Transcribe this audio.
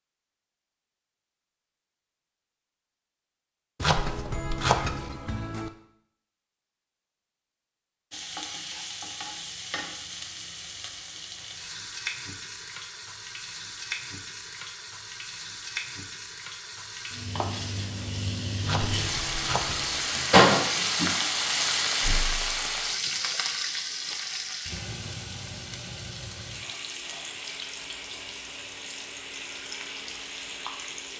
(no speech)